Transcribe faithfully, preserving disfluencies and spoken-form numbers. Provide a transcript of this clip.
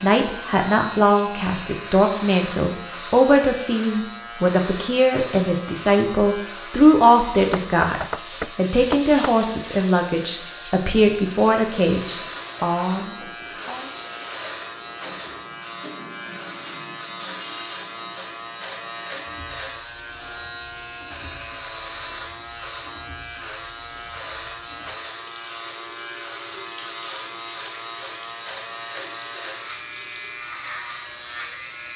Night had not long cast its dark mantle over the scene when the fakir and his disciple threw off their disguise, and taking their horses and luggage, appeared before the cage, on